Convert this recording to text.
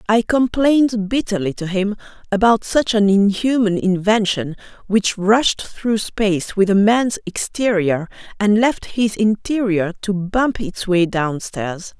I complained bitterly to him about such an inhuman invention which rushed through space with a man's exterior and left his interior to bump its way downstairs.